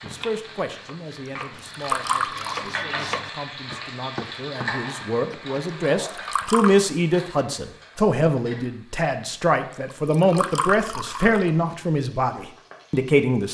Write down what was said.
His first question as he entered the small office of Tompkins' stenographer and his work was addressed to Miss Edith Hudson. So heavily did Tad strike that for the moment the breath was fairly knocked from his body, indicating the